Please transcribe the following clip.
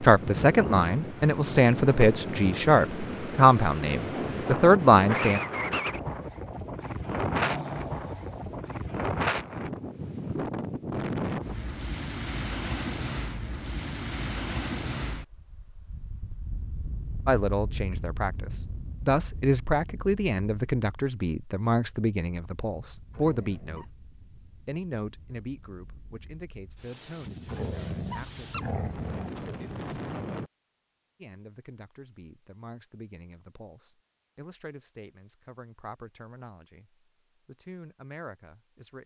Sharp the second line, and it will stand for the pitch G sharp, compound name. The third line stands by little change their practice. Thus, it is practically the end of the conductor's beat that marks the beginning of the pulse, or the beat note. Any note in a beat group which indicates the tone is to be sounded after the pulse. The end of the conductor's beat that marks the beginning of the pulse. Illustrative statements covering proper terminology. The tune America is written